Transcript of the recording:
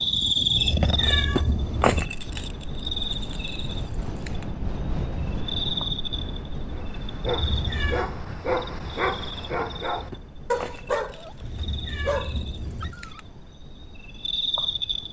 (no speech)